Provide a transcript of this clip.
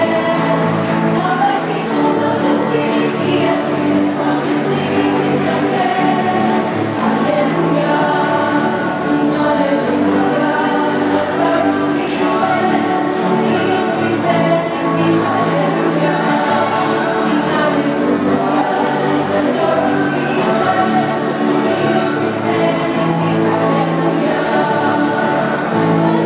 (no speech)